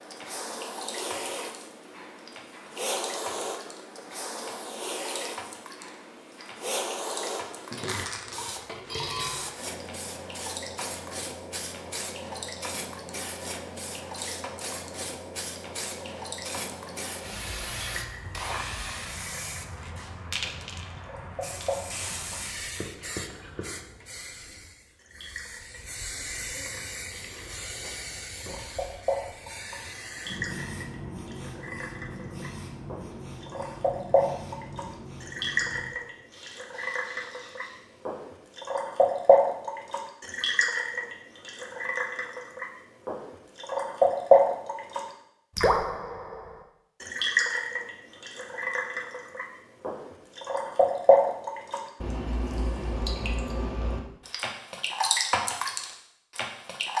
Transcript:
(no speech)